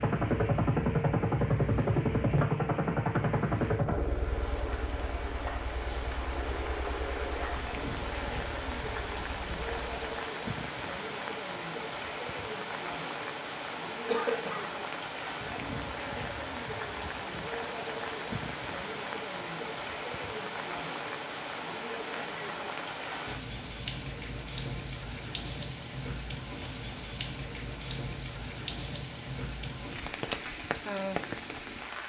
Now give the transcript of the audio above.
Oh.